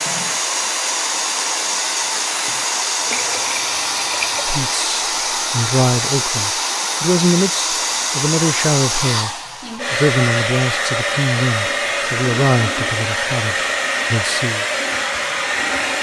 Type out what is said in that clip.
Peace and dried okra. It was in the midst of another shower of hail, driven on the blasts of the keen wind, that we arrived at the little cottage mid-sea.